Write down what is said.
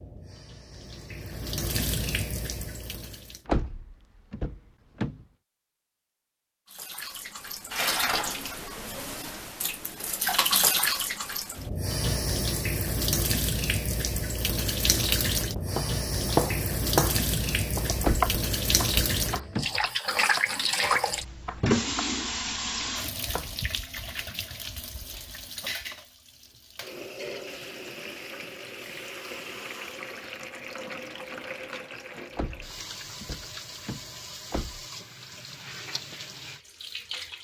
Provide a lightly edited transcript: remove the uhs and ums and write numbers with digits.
(no speech)